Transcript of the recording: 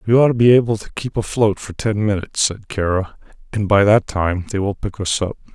"We ought to be able to keep afloat for 10 minutes," said Kara, "and by that time they will pick us up."